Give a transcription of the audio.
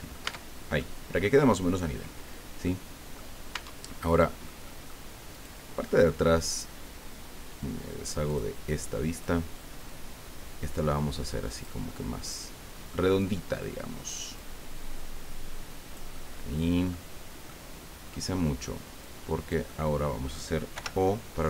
Ahí, para que quede más o menos a nivel, ¿sí? Ahora, parte de atrás, me deshago de esta vista. Esta la vamos a hacer así como que más redondita, digamos. Y quizá mucho, porque ahora vamos a hacer O para